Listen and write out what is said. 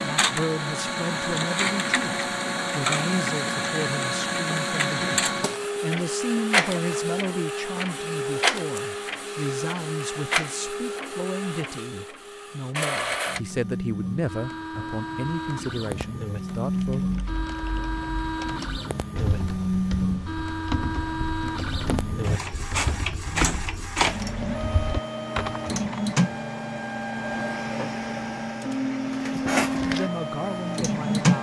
Word has spread to another retreat, with an easel supporting a stream from the heath, and the scene where his melody charmed me before resounds with his sweet flowing ditty no more. He said that he would never, upon any consideration, start for...